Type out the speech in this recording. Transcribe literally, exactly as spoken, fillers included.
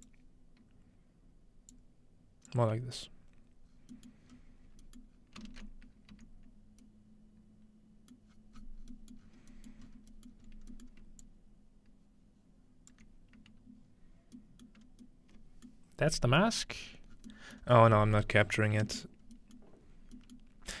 More like this. That's the mask. Oh no, I'm not capturing it.